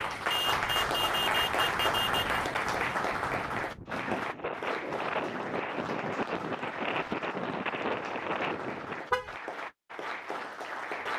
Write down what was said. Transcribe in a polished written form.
(no speech)